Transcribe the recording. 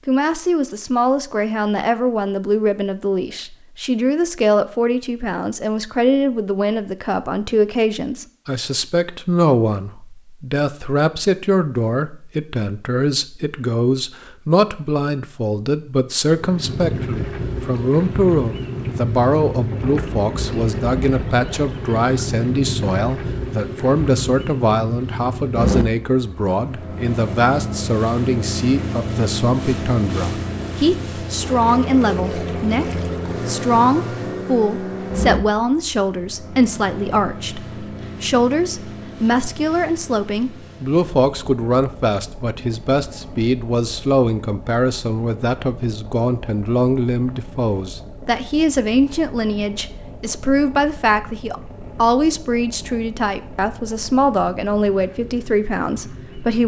Kumasi was the smallest greyhound that ever won the blue ribbon of the leash. She drew the scale at 42 pounds and was credited with the win of the cup on 2 occasions. I suspect no one. Death raps at your door, it enters, it goes, not blindfolded but circumspectly, from room to room. The burrow of Blue Fox was dug in a patch of dry, sandy soil that formed a sort of island 6 acres broad in the vast surrounding sea of the swampy tundra. Teeth strong and level, neck strong, full, set well on the shoulders, and slightly arched. Shoulders muscular and sloping. Blue Fox could run fast, but his best speed was slow in comparison with that of his gaunt and long-limbed foes. That he is of ancient lineage is proved by the fact that he always breeds true to type. Beth was a small dog and only weighed 53 pounds, but he